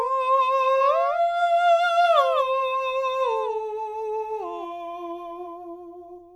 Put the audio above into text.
(no speech)